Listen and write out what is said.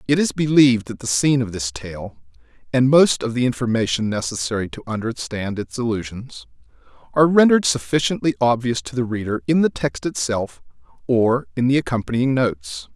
It is believed that the scene of this tale, and most of the information necessary to understand its allusions, are rendered sufficiently obvious to the reader in the text itself or in the accompanying notes.